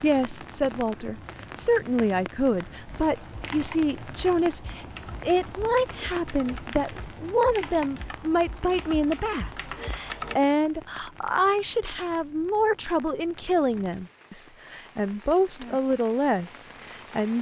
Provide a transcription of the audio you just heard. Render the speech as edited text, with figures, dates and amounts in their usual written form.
"Yes," said Walter, "certainly I could, but, you see, Jonas, it might happen that one of them might bite me in the back, and I should have more trouble in killing them, and boast a little less, and